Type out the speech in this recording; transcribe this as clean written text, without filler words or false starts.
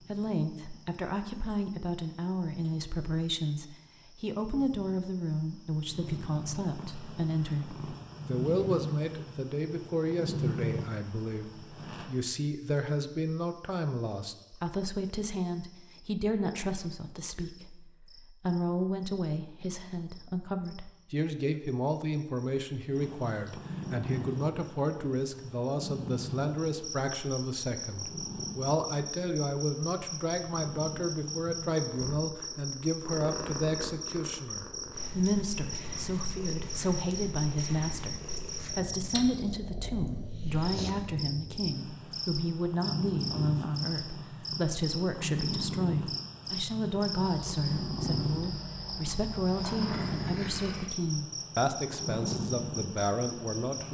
At length, after occupying about an hour in these preparations, he opened the door of the room in which the Vicomte slept, and entered. "The will was made the day before yesterday, I believe. You see there has been no time lost." Athos waved his hand; he dared not trust himself to speak, and Raoul went away, his head uncovered. Tears gave him all the information he required, and he could not afford to risk the loss of the slenderest fraction of a second. "Well, I tell you I will not drag my daughter before a tribunal and give her up to the executioner." The minister, so feared, so hated by his master, has descended into the tomb, drawing after him the king, whom he would not leave alone on earth, lest his work should be destroyed. "I shall adore God, sir," said Raoul, "respect royalty, and ever serve the king." Last expenses of the Baron were not